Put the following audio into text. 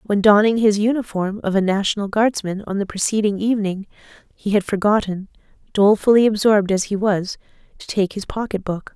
When donning his uniform of a National Guardsman on the preceding evening, he had forgotten, dolefully absorbed as he was, to take his pocketbook.